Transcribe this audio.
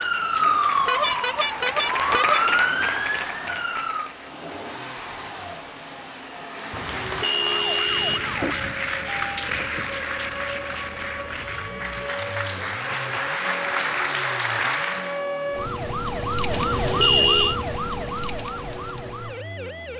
(no speech)